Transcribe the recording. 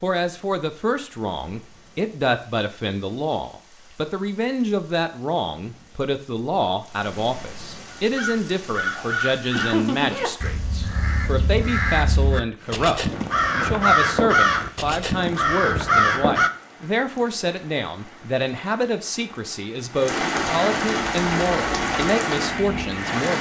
For as for the first wrong, it doth but offend the law; but the revenge of that wrong putteth the law out of office. It is indifferent for judges and magistrates; for if they be facile and corrupt, you shall have a servant 5 times worse than a wife. Therefore set it down, that an habit of secrecy is both politic and moral, to make misfortunes more